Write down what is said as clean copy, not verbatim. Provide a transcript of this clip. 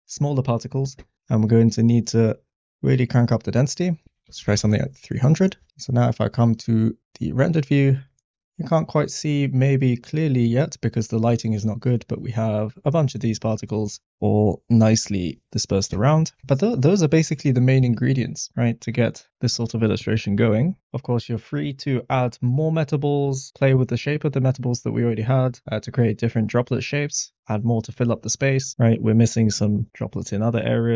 smaller particles, and we're going to need to really crank up the density. Let's try something at 300. So now if I come to the rendered view, you can't quite see maybe clearly yet because the lighting is not good, but we have a bunch of these particles all nicely dispersed around. But those are basically the main ingredients, right, to get this sort of illustration going. Of course, you're free to add more metaballs, play with the shape of the metaballs that we already had to create different droplet shapes, add more to fill up the space, right? We're missing some droplets in other areas.